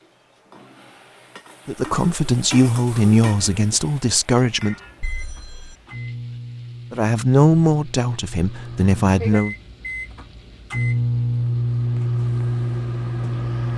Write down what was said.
That the confidence you hold in yours against all discouragement, that I have no more doubt of him than if I had known.